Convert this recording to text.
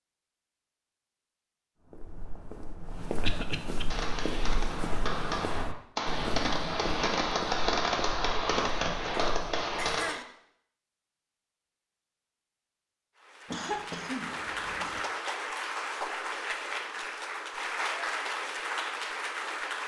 (no speech)